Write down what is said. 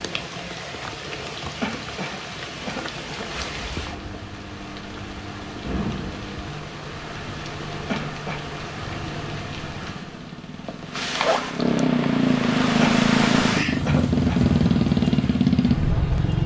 (no speech)